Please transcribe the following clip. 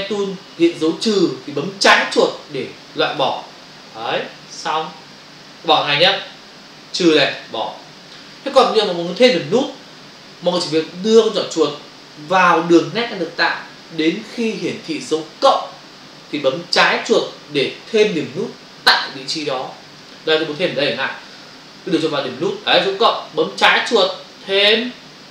tool hiện dấu trừ thì bấm trái chuột để loại bỏ. Đấy, xong. Bỏ này nhé. Trừ này, bỏ. Thế còn bây giờ mà muốn thêm được nút, mọi người chỉ việc đưa con trỏ chuột vào đường nét đã được tạo, đến khi hiển thị dấu cộng thì bấm trái chuột để thêm điểm nút tại vị trí đó. Đây tôi muốn thêm ở đây chẳng hạn, tôi đưa cho vào điểm nút, đấy, dấu cộng, bấm trái chuột thêm